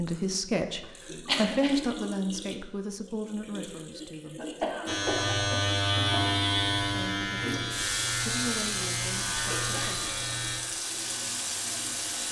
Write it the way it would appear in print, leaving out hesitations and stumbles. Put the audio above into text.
into his sketch and finished up the landscape with a subordinate reference to them.